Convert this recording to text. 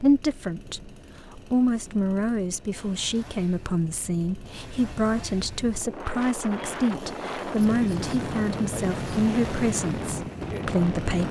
indifferent, almost morose before she came upon the scene. He brightened to a surprising extent the moment he found himself in her presence. Cleaned the paper